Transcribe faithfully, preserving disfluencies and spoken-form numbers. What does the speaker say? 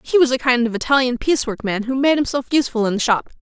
He was a kind of Italian piecework man who made himself useful in the shop.